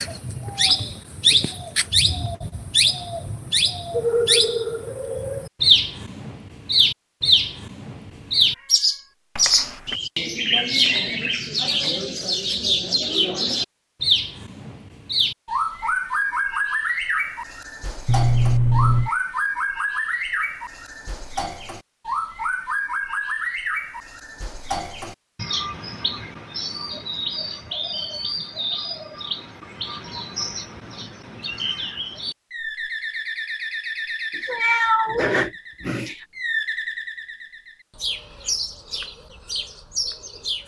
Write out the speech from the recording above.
(no speech)